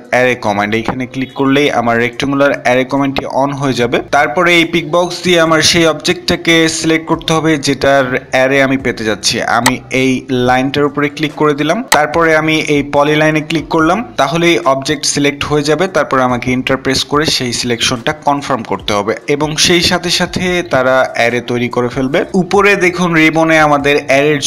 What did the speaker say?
Array command, এখানে click করলেই আমার রেক্টাঙ্গুলার অ্যারে কমান্ডটি অন হয়ে যাবে। তারপরে এই পিক বক্স দিয়ে আমার সেই অবজেক্টটাকে সিলেক্ট করতে হবে যেটার অ্যারে আমি পেতে যাচ্ছি। আমি এই লাইনটার উপরে ক্লিক করে দিলাম, তারপরে আমি এই পলি লাইনে ক্লিক করলাম, তাহলেই অবজেক্ট সিলেক্ট হয়ে যাবে। তারপরে আমাকে এন্টার প্রেস করে সেই সিলেকশনটা কনফার্ম করতে হবে এবং সেই সাথে সাথে তারা অ্যারে তৈরি করে ফেলবে। উপরে দেখুন রিবনে আমাদের অ্যারের